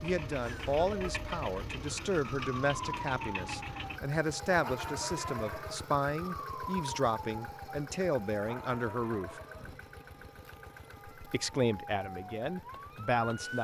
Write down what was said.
He had done all in his power to disturb her domestic happiness and had established a system of spying, eavesdropping, and tale-bearing under her roof. Exclaimed Adam again, balanced